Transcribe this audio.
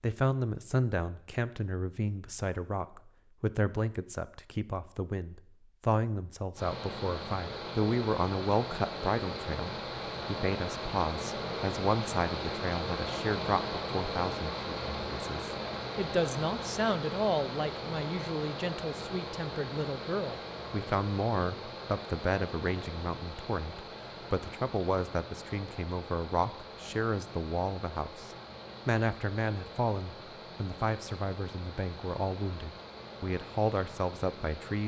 They found them at sundown camped in a ravine beside a rock, with their blankets up to keep off the wind, thawing themselves out before a fire. Though we were on a well-cut bridle trail, he bade us pause, as one side of the trail had a sheer drop of 4,000 feet in places. It does not sound at all like my usually gentle, sweet-tempered little girl. We found more up the bed of a raging mountain torrent, but the trouble was that the stream came over a rock sheer as the wall of a house. Man after man had fallen, and the 5 survivors on the bank were all wounded. We had hauled ourselves up by trees